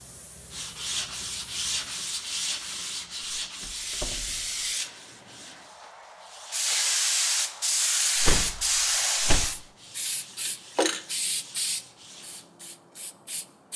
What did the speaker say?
(no speech)